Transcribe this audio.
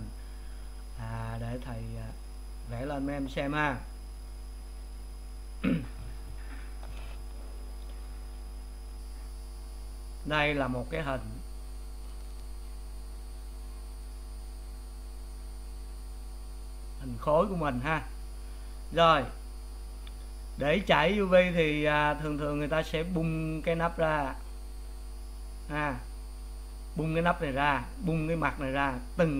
để thầy vẽ lên mấy em xem ha. Đây là một cái hình khối của mình ha. Rồi để chảy UV thì thường người ta sẽ bung cái nắp ra, bung cái nắp này ra, bung cái mặt này ra, từng